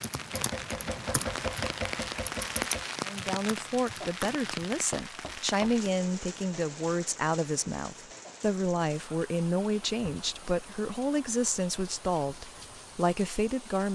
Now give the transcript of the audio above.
Down the fork, the better to listen, chiming in, taking the words out of his mouth. Her life were in no way changed, but her whole existence was dulled, like a faded garment.